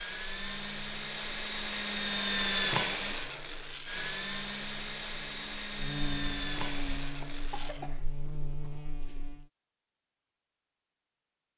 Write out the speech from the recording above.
(no speech)